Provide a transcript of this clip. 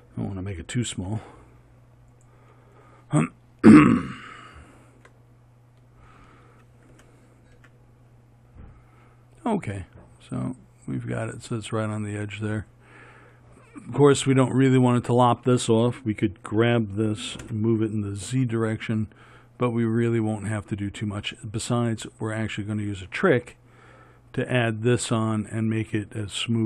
I don't want to make it too small. Okay, so we've got it sits right on the edge there. Of course, we don't really want it to lop this off. We could grab this and move it in the Z direction, but we really won't have to do too much. Besides, we're actually going to use a trick to add this on and make it as smooth